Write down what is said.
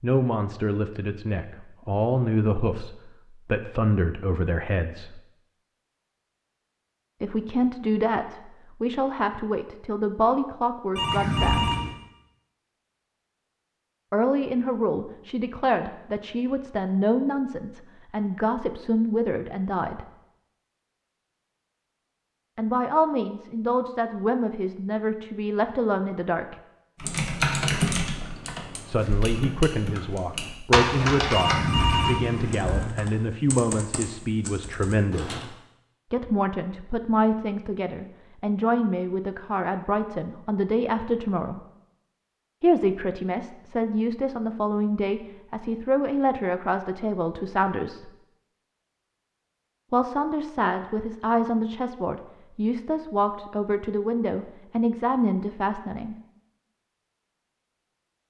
No monster lifted its neck. All knew the hoofs that thundered over their heads. If we can't do that, we shall have to wait till the Bally clockwork runs down. Early in her rule, she declared that she would stand no nonsense, and gossip soon withered and died. And by all means indulge that whim of his never to be left alone in the dark. Suddenly he quickened his walk, broke into a trot, began to gallop, and in a few moments his speed was tremendous. Get Morton to put my things together, and join me with the car at Brighton on the day after tomorrow. Here's a pretty mess, said Eustace on the following day, as he threw a letter across the table to Saunders. While Saunders sat with his eyes on the chessboard, Eustace walked over to the window and examined the fastening.